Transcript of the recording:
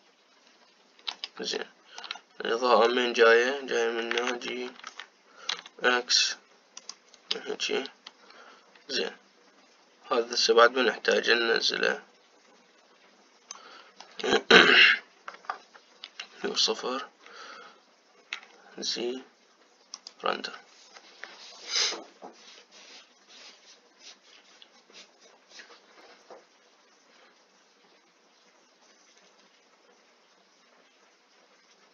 زين الإضاءة من جاية منها جي اكس هيجي. زين هذا هسه بعد ما نحتاج ننزله صفر زي رندر.